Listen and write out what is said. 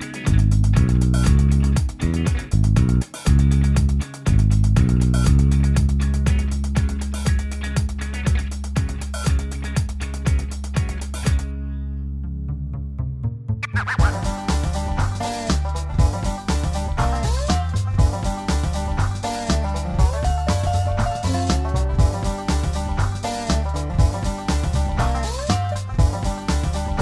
(no speech)